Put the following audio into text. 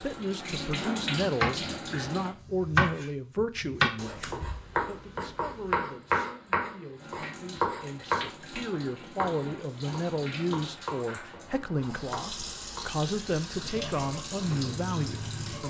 Fitness to produce nettles is not ordinarily a virtue in life, but the discovery that certain fields produce a superior quality of the nettle used for heckling cloth causes them to take on a new value.